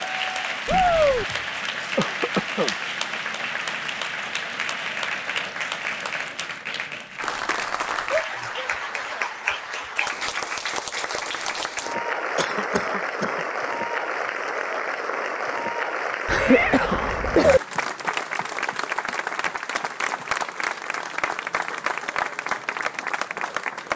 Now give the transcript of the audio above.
(no speech)